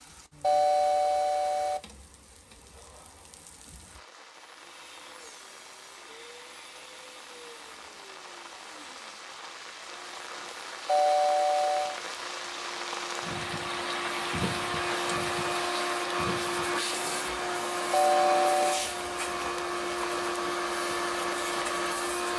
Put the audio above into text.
(no speech)